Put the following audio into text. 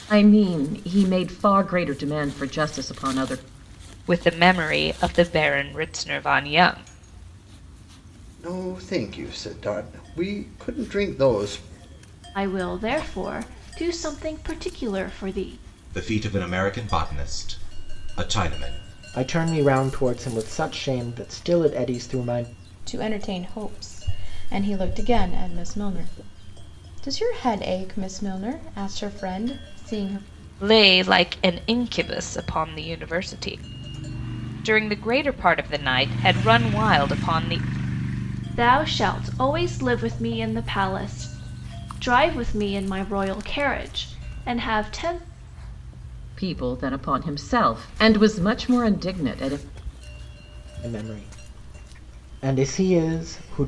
I mean, he made far greater demand for justice upon other... With the memory of the Baron Ritzner von Young. No, thank you, said Dot. We couldn't drink those. I will, therefore, do something particular for thee. The feat of an American botanist. A Chinaman. I turn me round towards him with such shame that still it eddies through mine. To entertain hopes, and he looked again at Miss Milner. Does your head ache, Miss Milner? Asked her friend, seeing her lay like an incubus upon the university. During the greater part of the night had run wild upon the... Thou shalt always live with me in the palace, drive with me in my royal carriage, and have 10 people than upon himself, and was much more indignant at it. In memory. And as he is, who